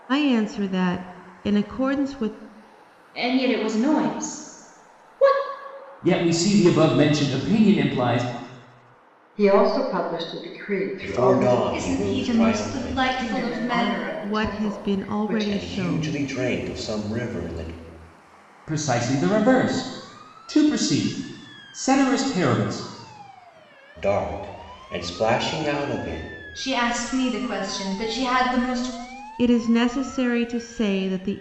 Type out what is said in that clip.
I answer that, in accordance with... And yet it was noise. What? Yet we see the above-mentioned opinion implies... He also published a decree through our God. Isn't he the most delightful of men? What has been already shown. Hugely drained of some river in the... Precisely the reverse. To proceed. Ceteris paribus. Dark, and splashing out of it. She asked me the question, but she had the most... It is necessary to say that the